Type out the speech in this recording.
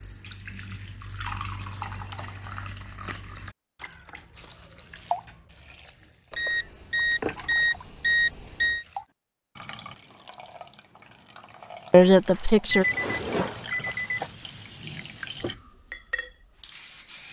At the picture.